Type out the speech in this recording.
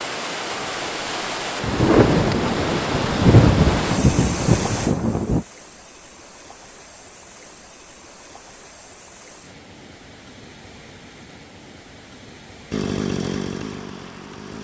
(no speech)